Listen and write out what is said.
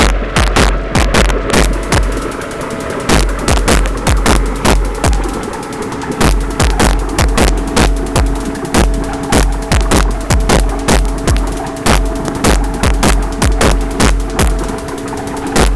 (no speech)